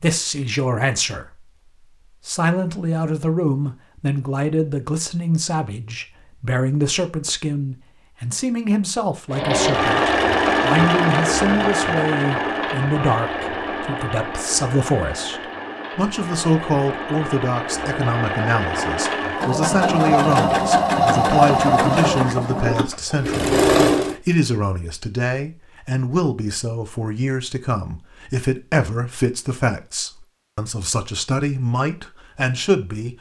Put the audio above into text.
This is your answer." Silently out of the room then glided the glistening savage, bearing the serpent skin, and seeming himself like a serpent, winding his sinuous way in the dark through the depths of the forest. Much of the so-called orthodox economic analysis was essentially erroneous as applied to the conditions of the past century. It is erroneous today, and will be so for years to come, if it ever fits the facts. Of such a study might and should be